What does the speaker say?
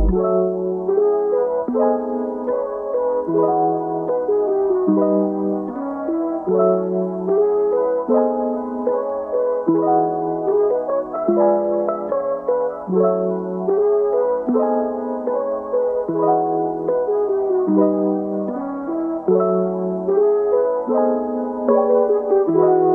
(no speech)